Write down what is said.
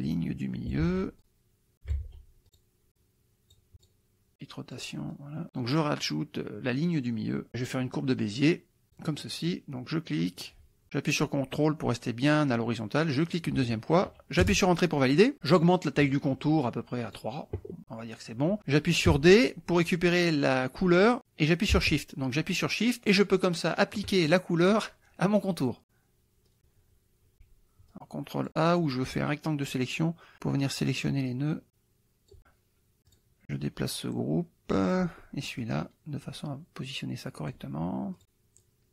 ligne du milieu. Petite rotation, voilà. Donc je rajoute la ligne du milieu. Je vais faire une courbe de Bézier, comme ceci. Donc je clique, j'appuie sur CTRL pour rester bien à l'horizontale, je clique une deuxième fois, j'appuie sur Entrée pour valider, j'augmente la taille du contour à peu près à 3, on va dire que c'est bon, j'appuie sur D pour récupérer la couleur, et j'appuie sur Shift. Donc j'appuie sur Shift, et je peux comme ça appliquer la couleur à mon contour. Alors CTRL A, où je fais un rectangle de sélection, pour venir sélectionner les nœuds. Je déplace ce groupe, et celui-là, de façon à positionner ça correctement.